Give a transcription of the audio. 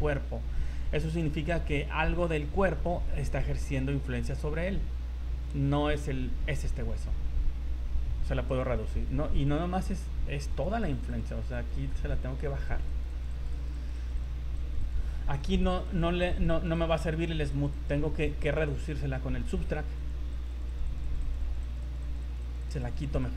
cuerpo. Eso significa que algo del cuerpo está ejerciendo influencia sobre él. No es este hueso. Se la puedo reducir. No, y no nomás es toda la influencia. O sea, aquí se la tengo que bajar. Aquí no me va a servir el smooth. Tengo que reducírsela con el subtract. Se la quito mejor.